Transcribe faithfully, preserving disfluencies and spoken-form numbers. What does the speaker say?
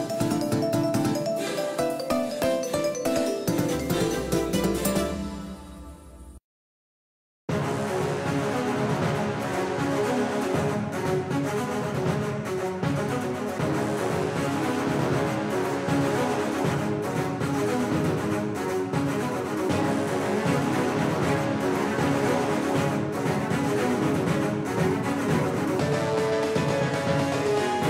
(no speech)